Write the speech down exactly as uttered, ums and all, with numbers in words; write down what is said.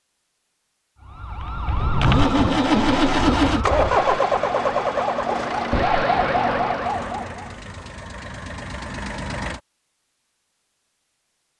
(no speech)